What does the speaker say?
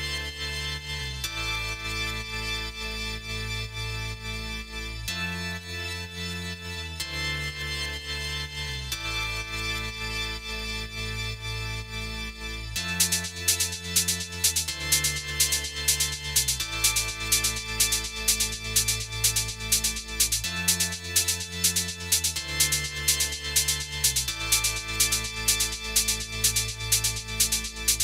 (no speech)